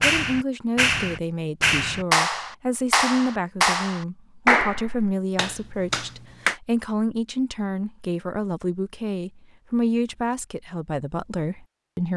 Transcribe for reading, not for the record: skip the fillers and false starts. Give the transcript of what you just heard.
What an English nosegay they made, to be sure, as they stood in the back of the room, where paterfamilias approached, and calling each in turn, gave her a lovely bouquet from a huge basket held by the butler.